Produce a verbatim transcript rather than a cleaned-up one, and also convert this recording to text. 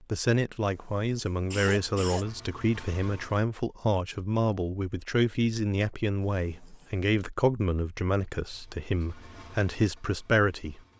The Senate likewise, among various other honours, decreed for him a triumphal arch of marble with trophies in the Appian Way, and gave the cognomen of Germanicus to him and his posterity.